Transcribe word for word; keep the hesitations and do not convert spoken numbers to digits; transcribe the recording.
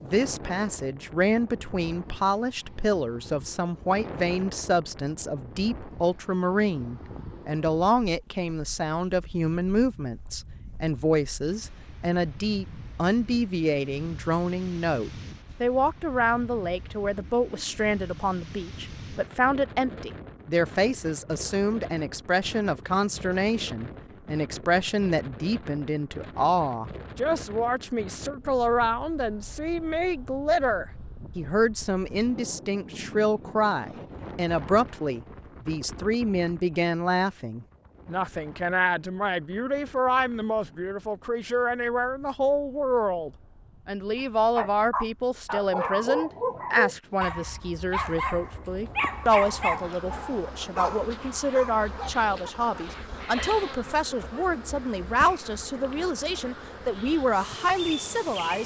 This passage ran between polished pillars of some white-veined substance of deep ultramarine, and along it came the sound of human movements and voices and a deep, undeviating, droning note. They walked around the lake to where the boat was stranded upon the beach, but found it empty. Their faces assumed an expression of consternation, an expression that deepened into awe. "Just watch me circle around and see me glitter." He heard some indistinct shrill cry, and abruptly these three men began laughing. "Nothing can add to my beauty, for I'm the most beautiful creature anywhere in the whole world." "And leave all of our people still imprisoned?" asked one of the Skeezers reproachfully. We always felt a little foolish about what we considered our childish hobbies, until the professor's words suddenly roused us to the realization that we were a highly civilized